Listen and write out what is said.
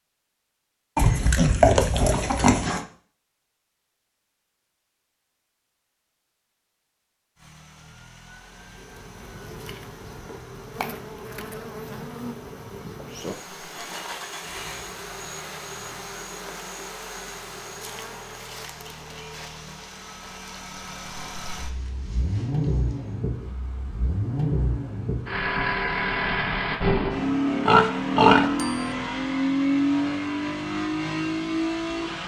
(no speech)